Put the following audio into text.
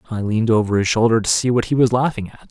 I leaned over his shoulder to see what he was laughing at.